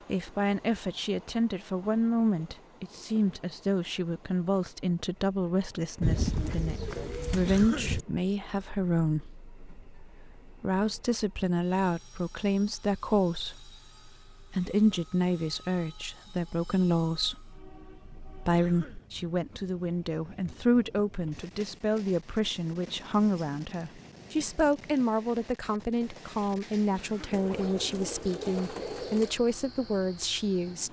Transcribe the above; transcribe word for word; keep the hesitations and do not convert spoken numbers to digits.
If by an effort she attended for one moment, it seemed as though she were convulsed into double restlessness the next. Revenge may have her own. Roused discipline aloud proclaims their cause, and injured navies urge their broken laws. Byron. She went to the window and threw it open to dispel the oppression which hung around her. She spoke and marveled at the confident, calm, and natural tone in which she was speaking, and the choice of the words she used.